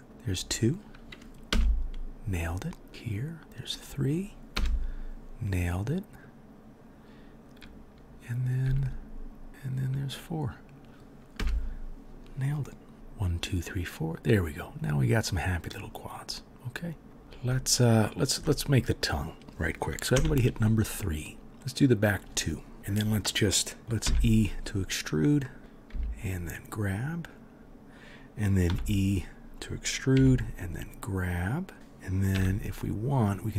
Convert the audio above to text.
There's 2. Nailed it. Here, there's 3. Nailed it. And then there's 4. Nailed it. 1, 2, 3, 4. There we go. Now we got some happy little quads. Okay. Let's make the tongue right quick. So everybody hit number 3. Let's do the back 2. And then let's E to extrude, and then grab, and then E to extrude, and then grab. And then if we want, we can